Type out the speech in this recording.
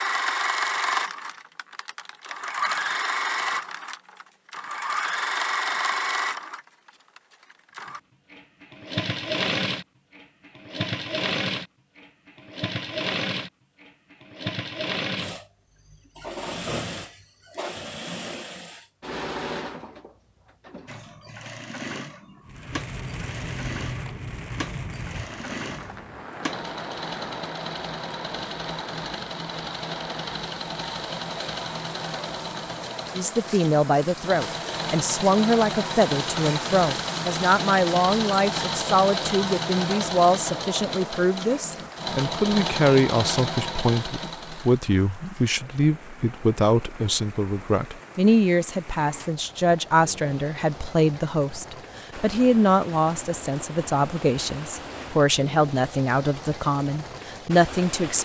seized the female by the throat and swung her like a feather to and fro. Has not my long life of solitude within these walls sufficiently proved this? And could we carry our selfish point with you, we should leave it without a single regret. Many years had passed since Judge Ostrander had played the host, but he had not lost a sense of its obligations. Portion held nothing out of the common, nothing to